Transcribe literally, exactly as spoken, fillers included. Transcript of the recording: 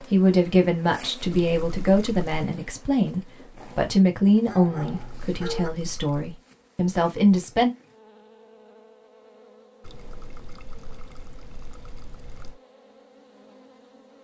He would have given much to be able to go to the man and explain, but to McLean only could he tell his story. Himself indispensable.